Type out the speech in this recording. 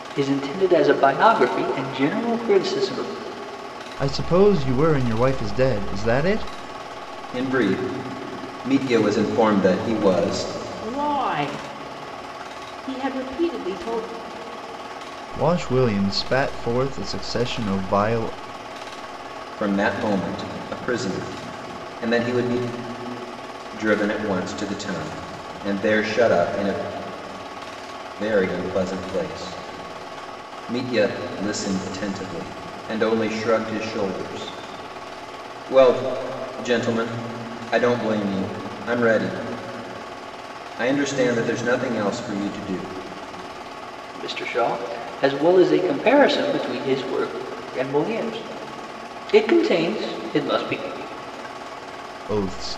is intended as a biography and general criticism. I suppose you were and your wife is dead, is that it? In brief, Mitya was informed that he was... Why? He had repeatedly told me. Wash Williams spat forth a succession of vile... From that moment, a prisoner, and then he would be driven at once to the town, and there shut up in a very unpleasant place. Mitya listened attentively, and only shrugged his shoulders. Well, gentlemen, I don't blame you. I'm ready. I understand that there's nothing else for you to do. Mr. Shaw, as well as a comparison between his work and Moliere's. It contains, it must be, oaths.